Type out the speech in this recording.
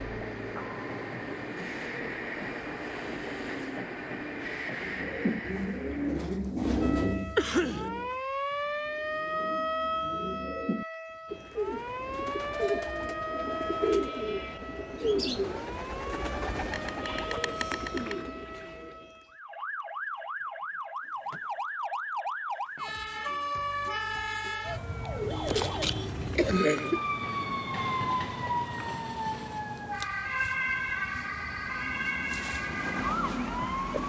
(no speech)